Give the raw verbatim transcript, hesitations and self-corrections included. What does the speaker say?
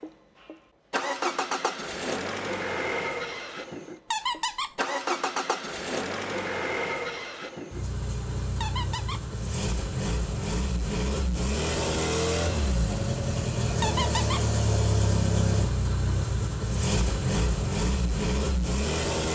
(no speech)